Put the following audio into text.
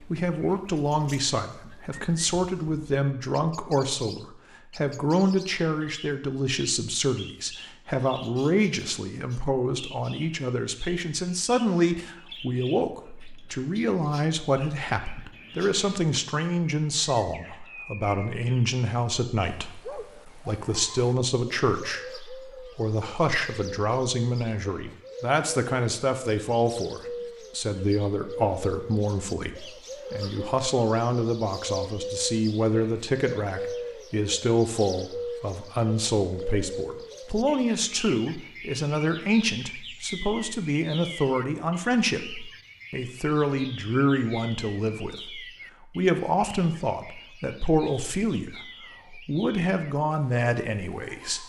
We have worked along beside them, have consorted with them drunk or sober, have grown to cherish their delicious absurdities, have outrageously imposed on each other's patience, and suddenly we awoke to realize what had happened. There is something strange and solemn about an engine house at night, like the stillness of a church or the hush of a drowsing menagerie. "That's the kind of stuff they fall for," said the other author mournfully, and you hustle around to the box office to see whether the ticket rack is still full of unsold pasteboard. Polonius, too, is another ancient supposed to be an authority on friendship, a thoroughly dreary one to live with. We have often thought that poor Ophelia would have gone mad anyways,